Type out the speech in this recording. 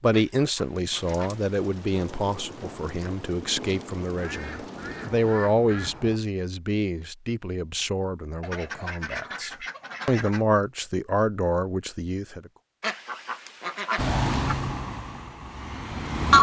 but he instantly saw that it would be impossible for him to escape from the regiment. They were always busy as bees, deeply absorbed in their little combats. During the march, the ardor which the youth had acquired